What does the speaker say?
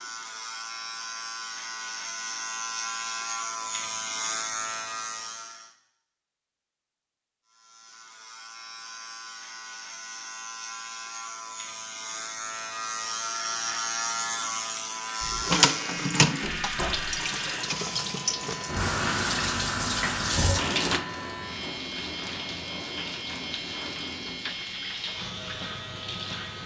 (no speech)